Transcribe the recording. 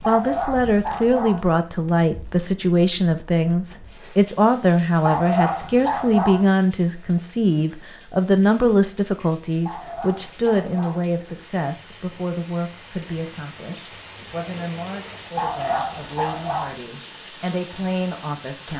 While this letter clearly brought to light the situation of things, its author, however, had scarcely begun to conceive of the numberless difficulties which stood in the way of success before the work could be accomplished, was an enlarged photograph of Lady Hardy and a plain office